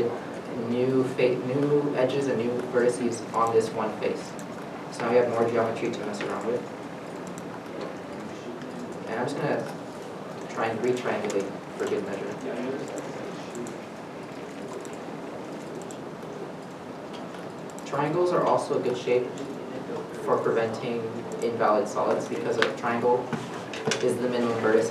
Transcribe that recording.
new edges and new vertices on this one face. So now we have more geometry to mess around with. And I'm just going to try and re-triangulate for good measure. Triangles are also a good shape for preventing invalid solids because a triangle is the minimum vertex